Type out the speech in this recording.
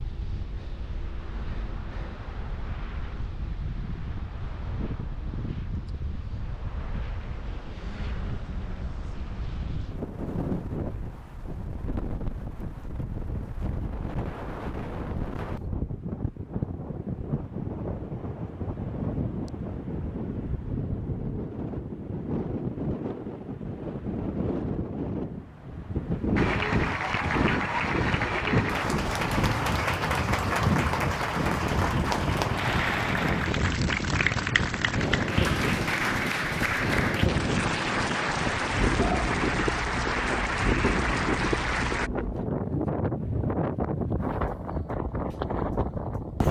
(no speech)